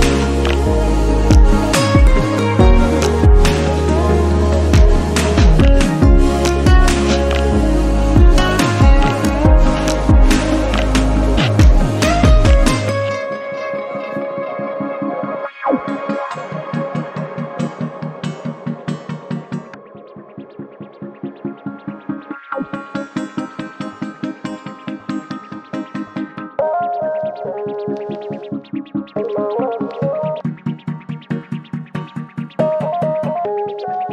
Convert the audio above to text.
(no speech)